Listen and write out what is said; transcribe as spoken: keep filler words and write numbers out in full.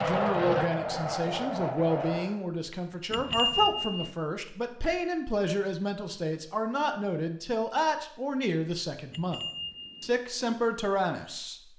General organic sensations of well-being or discomfiture are felt from the first, but pain and pleasure as mental states are not noted till at or near the second month. Sic semper tyrannis.